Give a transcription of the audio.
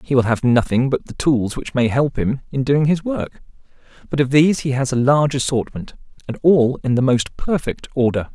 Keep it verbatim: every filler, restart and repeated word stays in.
he will have nothing but the tools which may help him in doing his work. But of these he has a large assortment, and all in the most perfect order.